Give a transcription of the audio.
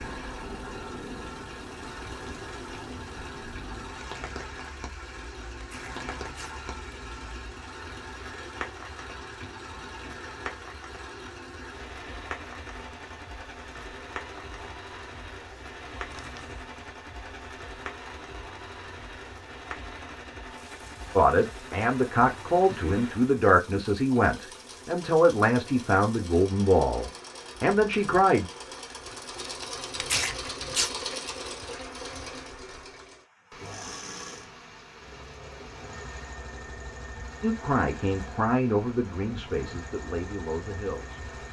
Thought it, and the cock called to him through the darkness as he went, until at last he found the golden ball. And then she cried, New cry came crying over the green spaces that lay below the hills.